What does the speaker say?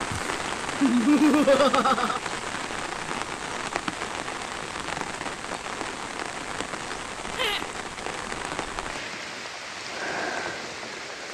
(no speech)